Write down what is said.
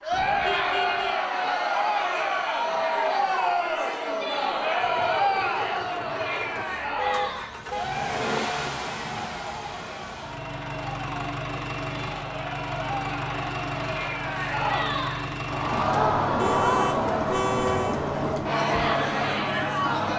(no speech)